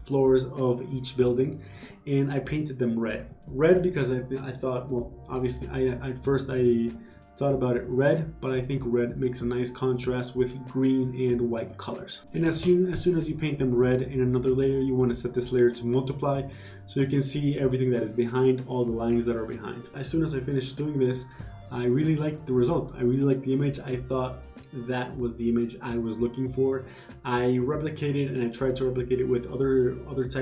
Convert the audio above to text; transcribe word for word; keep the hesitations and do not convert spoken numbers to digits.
floors of each building, and I painted them red. Red because I, th I thought, well, obviously, I, at first I thought about it red, but I think red makes a nice contrast with green and white colors. And as soon as, soon as you paint them red in another layer, you want to set this layer to multiply so you can see everything that is behind, all the lines that are behind. As soon as I finished doing this, I really liked the result. I really liked the image. I thought that was the image I was looking for. I replicated and I tried to replicate it with other other types